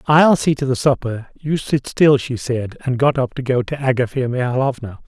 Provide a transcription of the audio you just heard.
"I'll see to the supper. You sit still," she said, and got up to go to Agafea Mihalovna.